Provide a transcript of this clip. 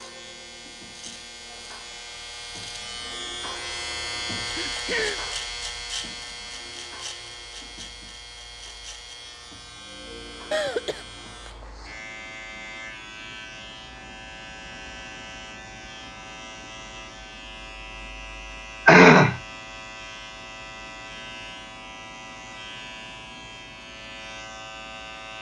(no speech)